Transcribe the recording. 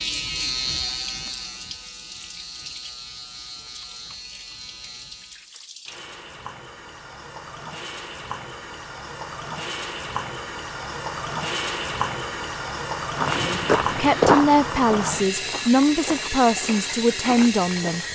Kept in their palaces, numbers of persons to attend on them,